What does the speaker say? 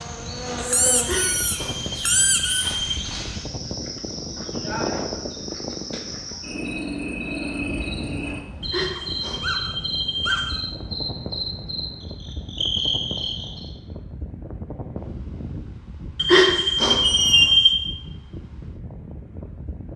(no speech)